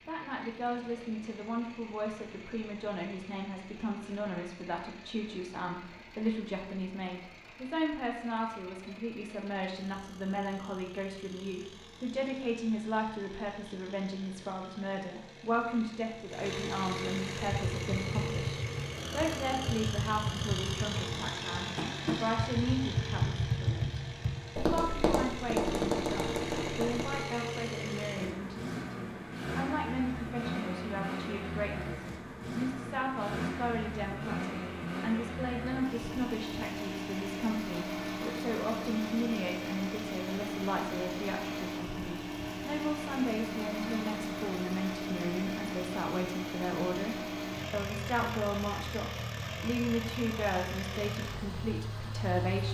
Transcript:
That night the girls listened to the wonderful voice of the prima donna whose name has become synonymous with that of Choo-Choo-san, the little Japanese maid. His own personality was completely submerged in that of the melancholy, ghost-ridden youth, who, dedicating his life to the purpose of avenging his father's murder, welcomed death with open arms when his purpose had been accomplished. Don't dare to leave the house until this trunk is packed down, for I shall need you to help me to fill it. After you find ways to do that, we'll invite Elfreda and Miriam into the city. Unlike many professionals who have achieved greatness, Mr. Southard is thoroughly democratic, and displayed none of the snobbish tactics with his company, which so often humiliate and embitter the lesser lights of their theatrical company. No more Sundays here until next fall, lamented Miriam as they sat waiting for their order. So the stout girl marched off, leaving the two girls in a state of complete perturbation.